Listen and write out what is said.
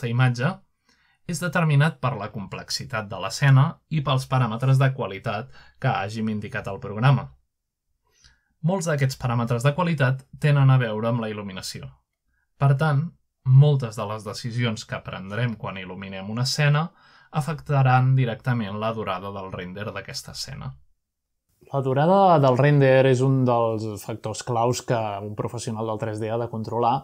aquesta imatge és determinat per la complexitat de l'escena i pels paràmetres de qualitat que hàgim indicat al programa. Molts d'aquests paràmetres de qualitat tenen a veure amb la il·luminació. Per tant, moltes de les decisions que prendrem quan il·luminem una escena afectaran directament la durada del render d'aquesta escena. La durada del render és un dels factors claus que un professional del 3D ha de controlar